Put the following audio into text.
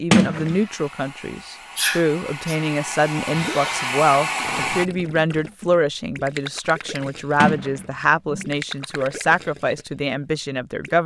even of the neutral countries, who, obtaining a sudden influx of wealth, appear to be rendered flourishing by the destruction which ravages the hapless nations who are sacrificed to the ambition of their government.